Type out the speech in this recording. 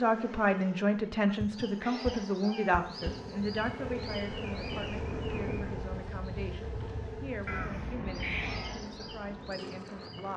occupied in joint attentions to the comfort of the wounded officers, and the doctor retired to an apartment prepared for his own accommodation. Here, within a few minutes, he was surprised by the entrance of